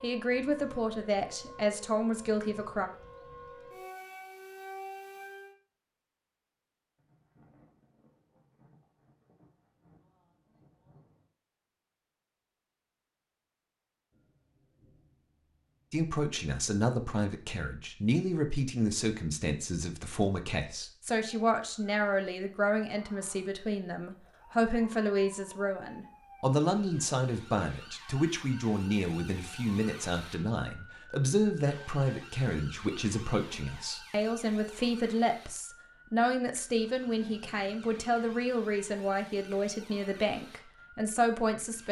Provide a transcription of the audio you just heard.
He agreed with the porter that, as Tom was guilty of a crime, approaching us another private carriage, nearly repeating the circumstances of the former case. So she watched narrowly the growing intimacy between them, hoping for Louise's ruin. On the London side of Barnet, to which we draw near within a few minutes after 9, observe that private carriage which is approaching us. Pales and with fevered lips, knowing that Stephen, when he came, would tell the real reason why he had loitered near the bank, and so point suspicion